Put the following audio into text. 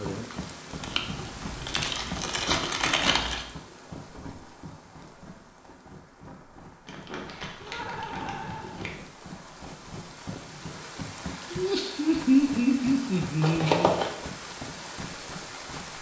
Okay.